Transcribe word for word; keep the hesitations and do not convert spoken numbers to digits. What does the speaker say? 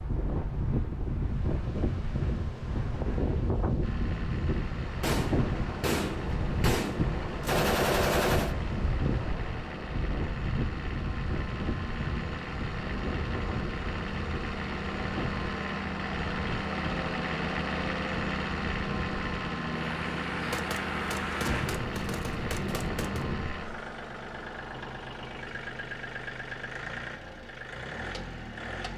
(no speech)